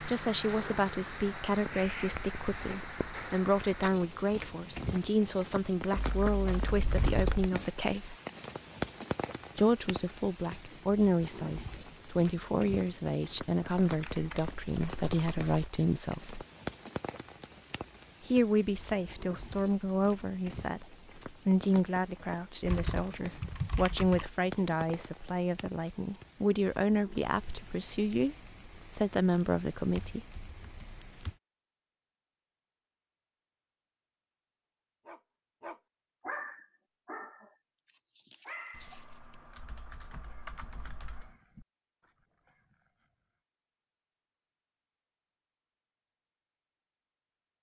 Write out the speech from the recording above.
Just as she was about to speak, Caddock raised his stick quickly and brought it down with great force, and Jean saw something black whirl and twist at the opening of the cave. George was a full black, ordinary size, 24 years of age, and a convert to the doctrine that he had a right to himself. "Here we be safe till storm go over," he said, and Jean gladly crouched in the shelter, watching with frightened eyes the play of the lightning. "Would your owner be apt to pursue you?" said a member of the committee.